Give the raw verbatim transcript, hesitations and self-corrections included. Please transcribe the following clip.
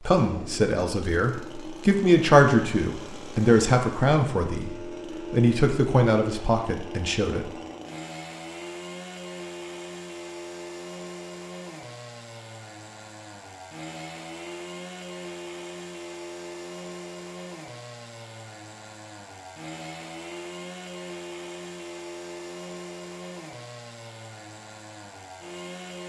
"Come," said Elzevir, "give me a charge or two, and there is half a crown for thee." Then he took the coin out of his pocket and showed it.